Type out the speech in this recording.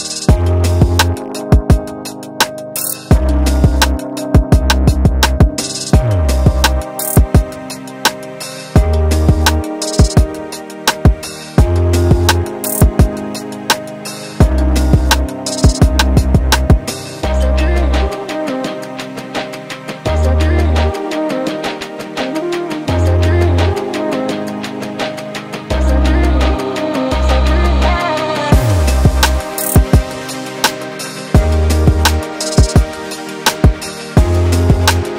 (no speech)